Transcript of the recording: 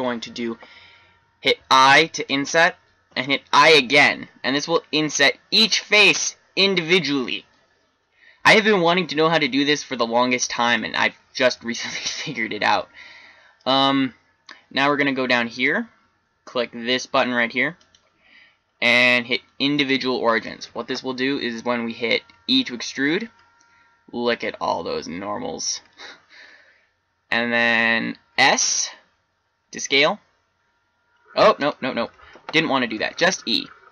going to do hit I to inset, and hit I again, and this will inset each face individually. I have been wanting to know how to do this for the longest time, and I've just recently figured it out. Now we're going to go down here, click this button right here, and hit individual origins. What this will do is when we hit E to extrude, look at all those normals. And then S to scale. Oh, no. Didn't want to do that. Just E.